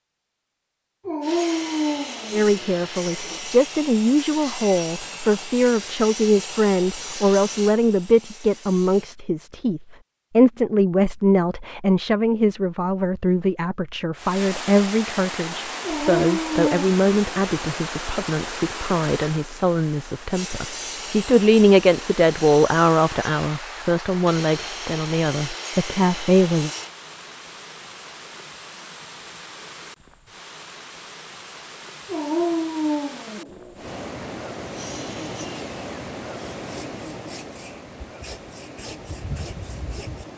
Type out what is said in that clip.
Very carefully, just in the usual hole, for fear of choking his friend or else letting the bit get amongst his teeth. Instantly West knelt and, shoving his revolver through the aperture, fired every cartridge. Though every moment added to his repugnance, his pride and his sullenness of temper, he stood leaning against the dead wall hour after hour, first on one leg, then on the other. The cafe was